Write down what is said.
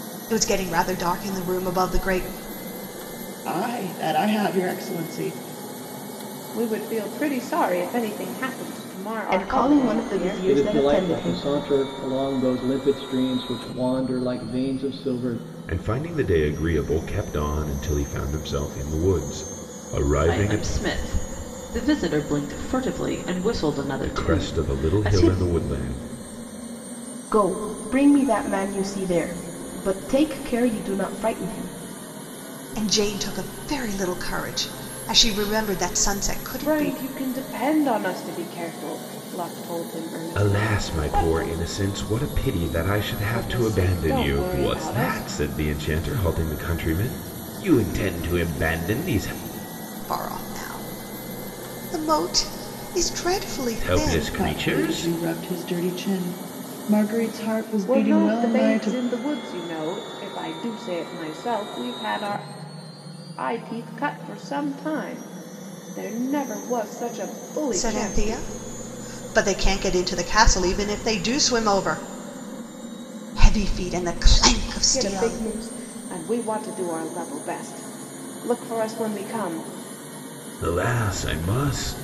It was getting rather dark in the room above the great... Aye, that I have, Your Excellency. We would feel pretty sorry if anything happened tomorrow. And calling one of the viziers that attended him. To saunter along those limpid streams which wander like veins of silver. And finding the day agreeable, kept on until he found himself in the woods. Arriving at Smith. The visitor blinked furtively and whistled another tune. Crest of a little hill in the woodland. Go, bring me that man you see there, but take care you do not frighten him. And Jane took a very little courage, as she remembered that sunset couldn't be... Frank, you can depend on us to be careful, Locke told him earnestly. Alas, my poor innocents, what a pity that I should have to abandon you. What's that? Said the enchanter, halting the countryman. You intend to abandon these... Far off now. The moat is dreadfully thin. Helpless creatures? He rubbed his dirty chin. Marguerite's heart was beating well nigh to... in the woods, you know. If I do say it myself, we've had our eye teeth cut for some time. There never was such a bully, said Anthea. But they can't get into the castle even if they do swim over. Heavy feet and the clank of steel. Get a big noose, and we want to do our level best. Look for us when we come. Alas, I must.